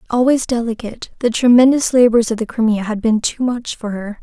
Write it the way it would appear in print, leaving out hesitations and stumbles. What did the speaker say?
Always delicate, the tremendous labors of the Crimea had been too much for her.